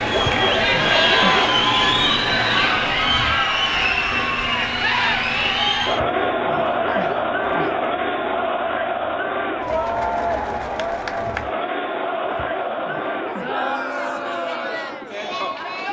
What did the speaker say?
(no speech)